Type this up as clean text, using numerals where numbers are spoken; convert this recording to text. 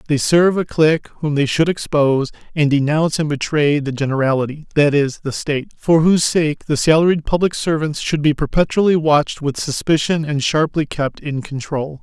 They serve a clique whom they should expose and denounce and betray the generality, that is, the state, for whose sake the salaried public servants should be perpetually watched with suspicion and sharply kept in control.